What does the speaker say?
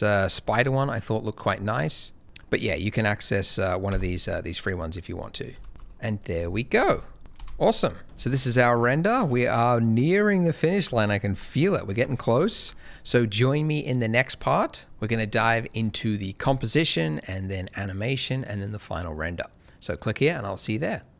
spider one I thought looked quite nice. But yeah, you can access one of these free ones if you want to. And there we go. Awesome. So this is our render. We are nearing the finish line. I can feel it. We're getting close. So join me in the next part. We're going to dive into the composition and then animation and then the final render. So click here and I'll see you there.